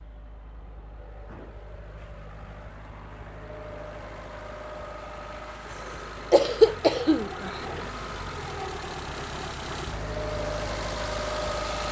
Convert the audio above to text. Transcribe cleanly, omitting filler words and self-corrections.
(no speech)